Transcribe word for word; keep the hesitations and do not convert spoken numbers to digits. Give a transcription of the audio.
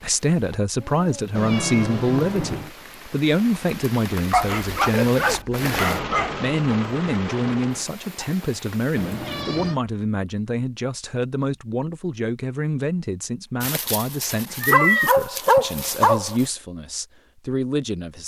I stared at her, surprised at her unseasonable levity. But the only effect of my doing so was a general explosion, men and women joining in such a tempest of merriment that one might have imagined they had just heard the most wonderful joke ever invented since man acquired the sense of the ludicrous, conscience of his usefulness, the religion of his